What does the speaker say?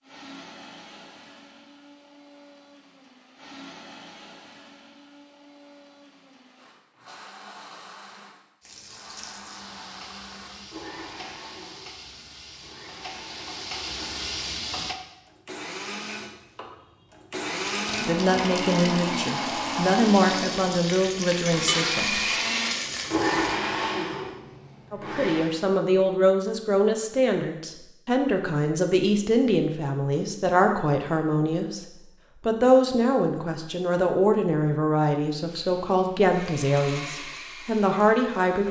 Did not make an enricher, not a mark upon the little glittering circle. How pretty are some of the old roses grown as standards, tender kinds of the East Indian families that are quite harmonious. But those now in question are the ordinary varieties of so-called Ghent azaleas, and the hardy hybrid